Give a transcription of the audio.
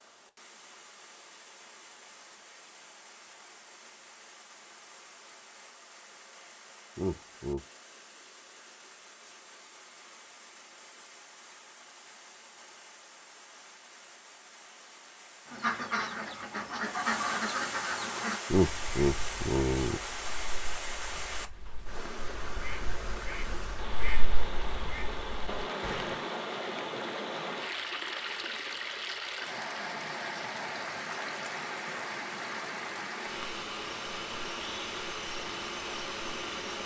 Mm, mm. Mm, mm, mm.